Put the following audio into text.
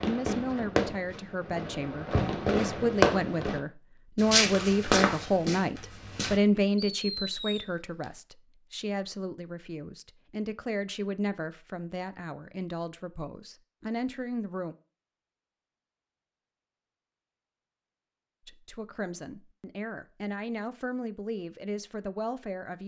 Miss Milner retired to her bedchamber. Miss Woodley went with her. Nora would leave her the whole night, but in vain did she persuade her to rest. She absolutely refused, and declared she would never, from that hour, indulge repose. On entering the room, to a crimson, an error, and I now firmly believe it is for the welfare of